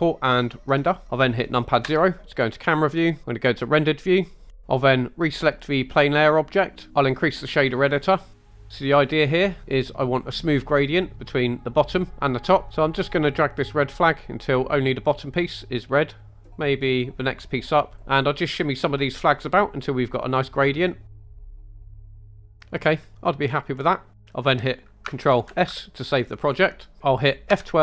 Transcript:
export and render. I'll then hit numpad 0 to go into camera view. I'm going to go to rendered view. I'll then reselect the plane layer object. I'll increase the shader editor. So the idea here is I want a smooth gradient between the bottom and the top. So I'm just going to drag this red flag until only the bottom piece is red. Maybe the next piece up. And I'll just shimmy some of these flags about until we've got a nice gradient. Okay, I'd be happy with that. I'll then hit Ctrl S to save the project. I'll hit F12